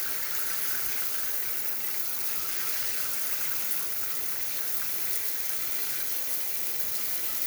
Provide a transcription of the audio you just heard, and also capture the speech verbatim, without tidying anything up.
(no speech)